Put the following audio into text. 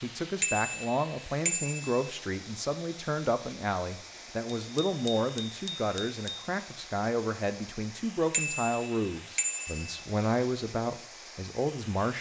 He took us back along a plantain grove street and suddenly turned up an alley that was little more than 2 gutters and a crack of sky overhead between 2 broken tile roofs. When I was about as old as Marcia,